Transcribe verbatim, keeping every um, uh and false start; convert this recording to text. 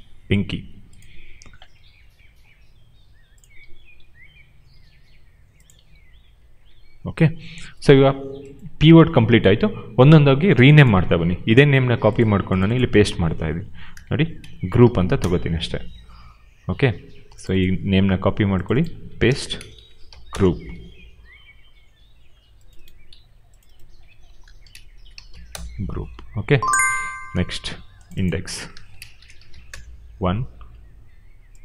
Pinky. Okay, so ಇವಾಗ keyword complete ಆಯಿತು. ಒಂದೊಂದಾಗಿ ರೀನೇಮ್ ಮಾಡ್ತಾ ಬನ್ನಿ. ಇದೇ ನೇಮ್ನ ಕಾಪಿ ಮಾಡ್ಕೊಂಡು ನಾನು ಇಲ್ಲಿ ಪೇಸ್ಟ್ ಮಾಡ್ತಾ ಇದ್ದೀನಿ ನೋಡಿ, ಗ್ರೂಪ್ ಅಂತ ತಗೋತೀನಿ ಅಷ್ಟೇ. ಓಕೆ, ಸೊ ಈ ನೇಮ್ನ ಕಾಪಿ ಮಾಡ್ಕೊಳ್ಳಿ, paste group. Group okay. Next index one